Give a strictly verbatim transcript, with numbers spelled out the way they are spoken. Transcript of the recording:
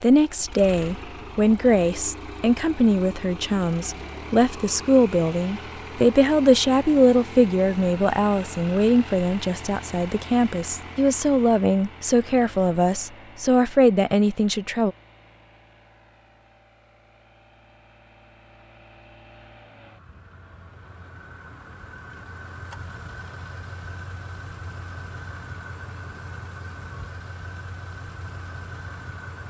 The next day, when Grace, in company with her chums, left the school building, they beheld the shabby little figure of Mabel Allison waiting for them just outside the campus. "He was so loving, so careful of us, so afraid that anything should trouble."